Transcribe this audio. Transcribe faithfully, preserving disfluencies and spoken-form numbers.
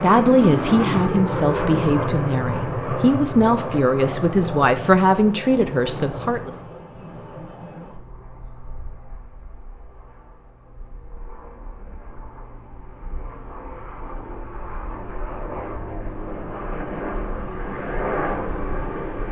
Badly as he had himself behaved to Mary, he was now furious with his wife for having treated her so heartlessly.